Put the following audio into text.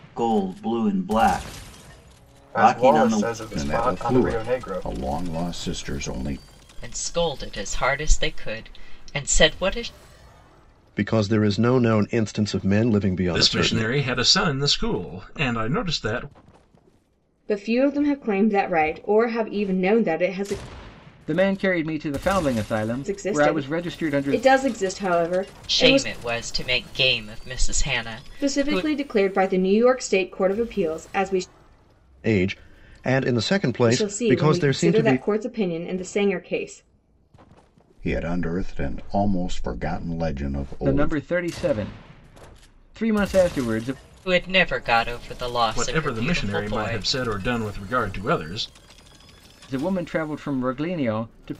gold, blue, and black. As Wallace says of the spot on the Rio Negro. The long-lost sisters only. And scolded as hard as they could, and said what a... Because there is no known instance of men living beyond this missionary had a son in the school, and I noticed that. But few of them have claimed that right, or have even known that it has... The man carried me to the foundling asylum, where I was registered under... It does exist, however. Shame it was to make game of Mrs. Hannah. Specifically declared by the New York State Court of Appeals as we... Age, and in the second place, because there seemed to be... that court's opinion in the Sanger case. He had unearthed an almost forgotten legend of old... The number 37. 3 months afterwards... Who had never got over the loss of her beautiful boy. Whatever the missionary might have said or done with regard to others... The woman traveled from Rogliano to...